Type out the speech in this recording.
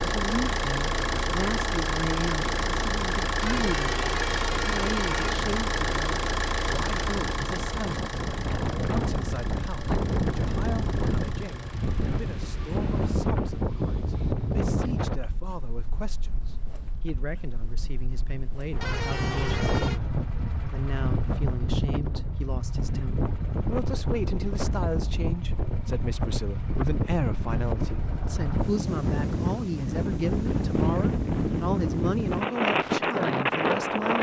Lastly, I am someone to be with. Kawaii is a shade girl. Why Ho is a sun. Once inside the house, Jehiel and Hannah Jane greeted a storm of sobs in their hearts, besieged their father with questions. He had reckoned on receiving his payment later without the Lord's approval, and now, feeling ashamed, he lost his temper. "We'll just wait until the styles change," said Miss Priscilla, with an air of finality. "I'll send Kuzma back all he has ever given me tomorrow, and all his money, and I'll go on child for the rest of my life."